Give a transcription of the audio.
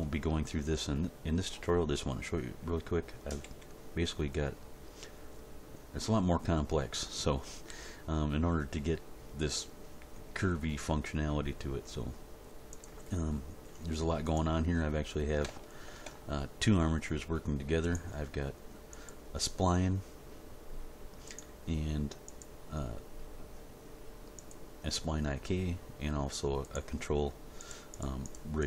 won't be going through this in this tutorial. Just want to show you real quick. I've basically got, it's a lot more complex, so in order to get this curvy functionality to it, so there's a lot going on here. I've actually have two armatures working together. I've got a spline and a spline IK, and also a control rig